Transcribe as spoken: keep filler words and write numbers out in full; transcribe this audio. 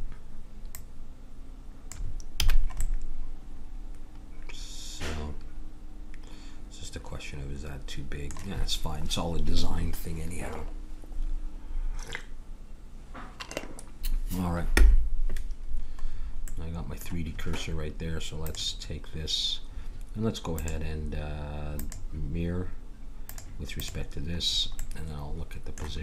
So it's just a question of, is that too big? Yeah, it's fine. It's all a design thing anyhow. All right. I got my three D cursor right there, so let's take this and let's go ahead and uh, mirror with respect to this, and then I'll look at the position.